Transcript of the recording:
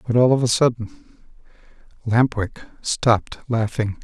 But all of a sudden, Lampwick stopped laughing.